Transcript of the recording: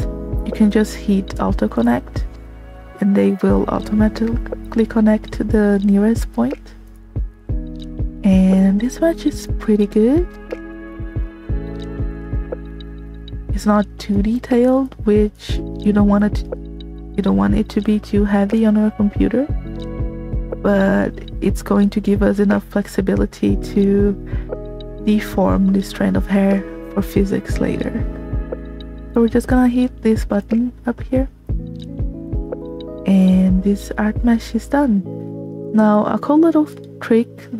you can just hit auto connect and they will automatically connect to the nearest point. And this match is pretty good. It's not too detailed, which you don't want it to be too heavy on our computer, but it's going to give us enough flexibility to deform this strand of hair for physics later. So we're just gonna hit this button up here, and this art mesh is done. Now, a cool little trick